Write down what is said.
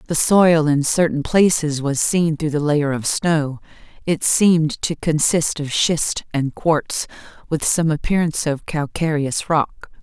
The soil in certain places was seen through the layer of snow. It seemed to consist of schist and quartz, with some appearance of calcareous rock.